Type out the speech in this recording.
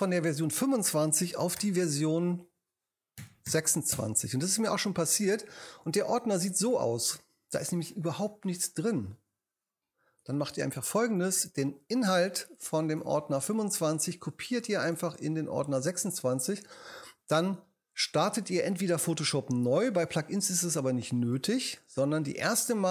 von der Version 25 auf die Version 26. Und das ist mir auch schon passiert. Und der Ordner sieht so aus. Da ist nämlich überhaupt nichts drin. Dann macht ihr einfach Folgendes. Den Inhalt von dem Ordner 25 kopiert ihr einfach in den Ordner 26. Dann startet ihr entweder Photoshop neu. Bei Plugins ist es aber nicht nötig, sondern die erste Mal